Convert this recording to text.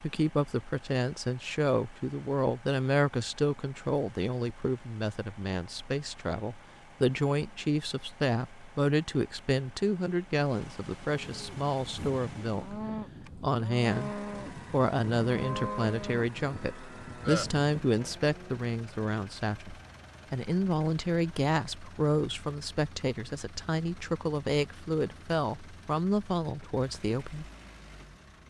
to keep up the pretense and show to the world that America still controlled the only proven method of manned space travel, the Joint Chiefs of Staff voted to expend 200 gallons of the precious small store of milk on hand for another interplanetary junket, this time to inspect the rings around Saturn. An involuntary gasp rose from the spectators as a tiny trickle of egg fluid fell from the funnel towards the opening.